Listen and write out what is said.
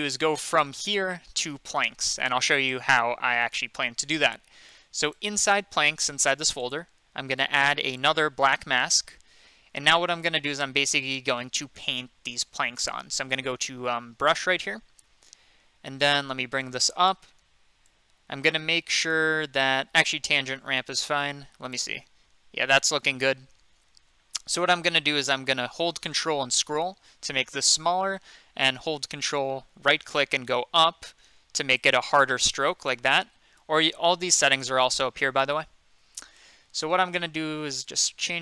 is go from here to planks, and I'll show you how I actually plan to do that. So inside planks, inside this folder, I'm going to add another black mask, and now what I'm going to do is I'm basically going to paint these planks on. So I'm going to go to brush right here, and then let me bring this up. I'm going to make sure that, actually tangent ramp is fine. Let me see. Yeah, that's looking good. So what I'm going to do is I'm going to hold Control and scroll to make this smaller, and hold Control, right click and go up to make it a harder stroke like that. Or all these settings are also up here, by the way. So what I'm going to do is just change